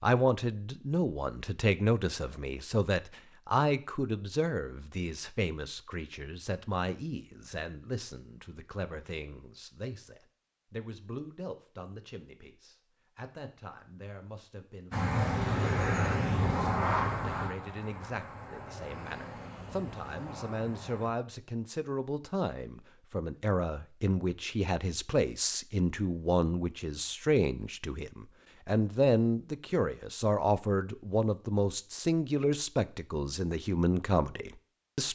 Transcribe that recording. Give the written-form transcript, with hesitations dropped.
I wanted no one to take notice of me, so that I could observe these famous creatures at my ease, and listen to the clever things they said. There was blue delft on the chimney-piece. At that time there must have been decorated in exactly the same manner. Sometimes a man survives a considerable time from an era in which he had his place into one which is strange to him, and then the curious are offered one of the most singular spectacles in the human comedy.